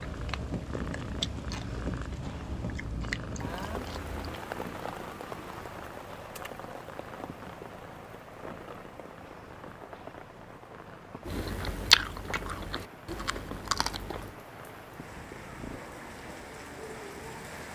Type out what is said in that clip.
(no speech)